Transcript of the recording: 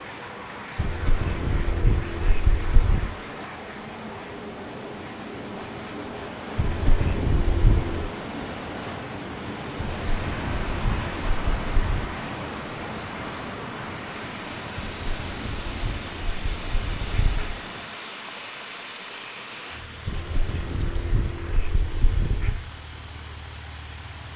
(no speech)